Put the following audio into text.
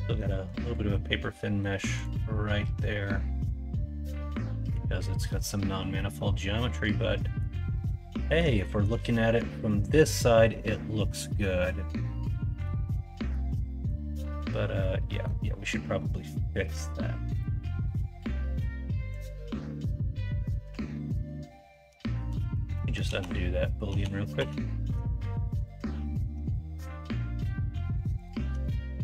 Still got a little bit of a paper thin mesh right there because it's got some non-manifold geometry, but hey, if we're looking at it from this side, it looks good. But yeah, we should probably fix that. Let me just undo that boolean real quick.